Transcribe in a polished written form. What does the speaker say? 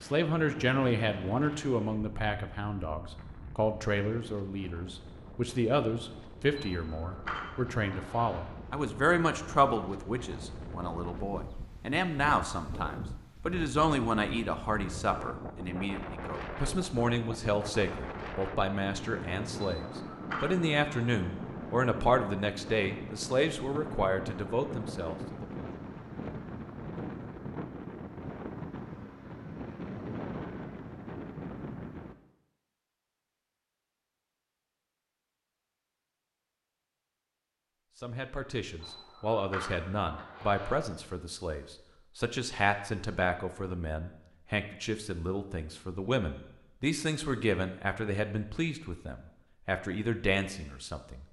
Slave hunters generally had one or two among the pack of hound dogs, called trailers or leaders, which the others, 50 or more, were trained to follow. I was very much troubled with witches when a little boy, and am now sometimes, but it is only when I eat a hearty supper and immediately go. Christmas morning was held sacred, both by master and slaves, but in the afternoon, or in a part of the next day, the slaves were required to devote themselves to the Some had partitions, while others had none. Buy presents for the slaves, such as hats and tobacco for the men, handkerchiefs and little things for the women. These things were given after they had been pleased with them, after either dancing or something.